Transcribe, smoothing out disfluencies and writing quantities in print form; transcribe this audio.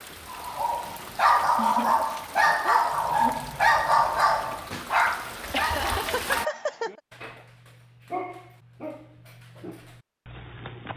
(no speech)